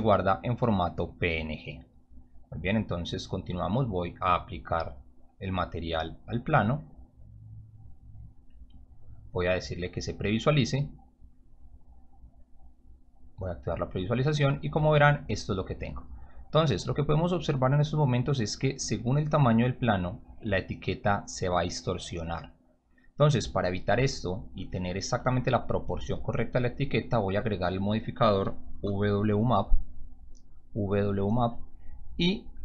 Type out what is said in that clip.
guarda en formato PNG. Muy bien, entonces continuamos. Voy a aplicar el material al plano. Voy a decirle que se previsualice. Voy a activar la previsualización y como verán, esto es lo que tengo. Entonces, lo que podemos observar en estos momentos es que según el tamaño del plano, la etiqueta se va a distorsionar. Entonces, para evitar esto y tener exactamente la proporción correcta de la etiqueta, voy a agregar el modificador WMAP y